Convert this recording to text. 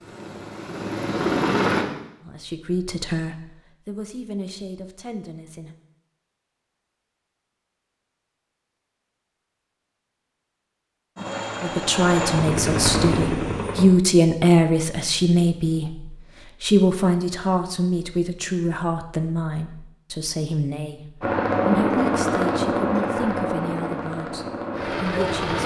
As she greeted her, there was even a shade of tenderness in her. But try to make such steady beauty and heiress as she may be, she will find it hard to meet with a truer heart than mine, to say him nay. In her weak state she could not think of any other words, in which she was